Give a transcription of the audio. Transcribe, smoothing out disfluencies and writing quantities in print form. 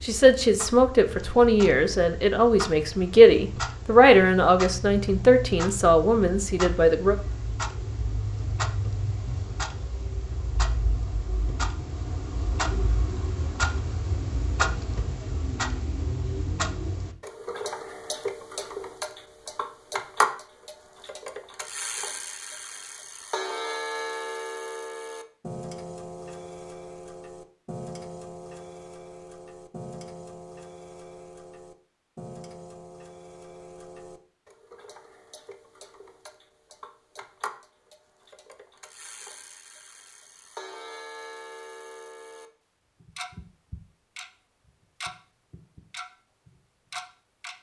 She said she'd smoked it for 20 years, and it always makes me giddy. The writer, in August 1913, saw a woman seated by the brook.